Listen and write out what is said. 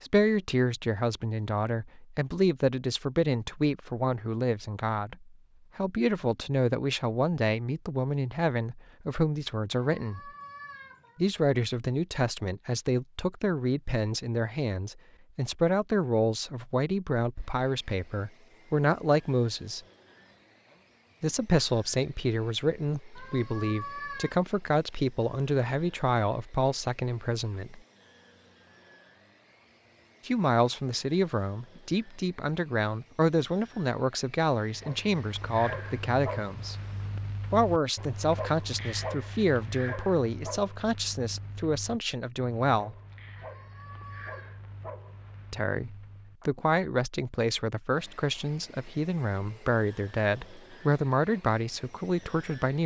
Spare your tears, dear husband and daughter, and believe that it is forbidden to weep for one who lives in God. How beautiful to know that we shall one day meet the woman in heaven of whom these words are written. These writers of the New Testament, as they took their reed pens in their hands and spread out their rolls of whitey brown papyrus paper, were not like Moses. This epistle of St. Peter was written, we believe, to comfort God's people under the heavy trial of Paul's second imprisonment. A few miles from the city of Rome, deep underground, are those wonderful networks of galleries and chambers called the catacombs. Far worse than self-consciousness through fear of doing poorly is self-consciousness through assumption of doing well. The quiet resting place where the first Christians of heathen Rome buried their dead, where the martyred bodies so cruelly tortured by Nero